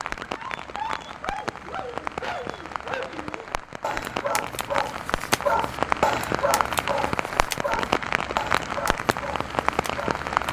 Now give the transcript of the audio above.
(no speech)